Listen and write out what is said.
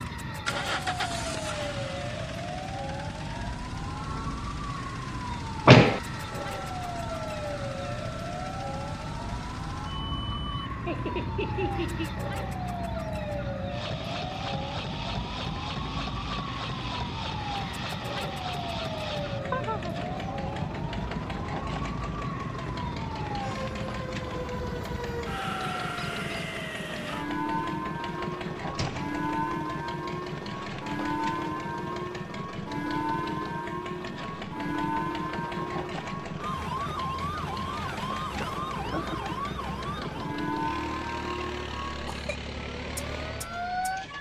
(no speech)